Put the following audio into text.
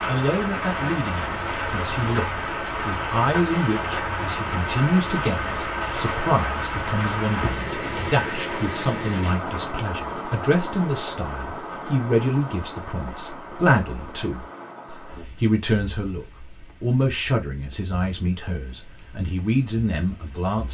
alone at leading as he looked, with eyes in which, as he continues to gaze, surprise becomes wonderment, dashed with something like displeasure. Addressed in this style, he readily gives the promise, gladly too. He returns her look, almost shuddering as his eyes meet hers, and he reads in them a glance